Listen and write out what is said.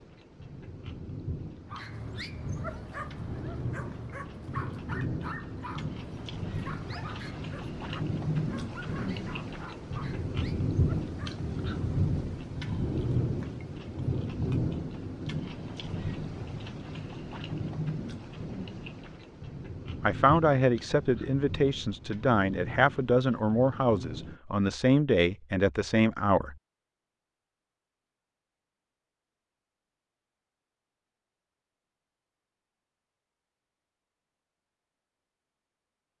I found I had accepted invitations to dine at half a dozen or more houses on the same day and at the same hour.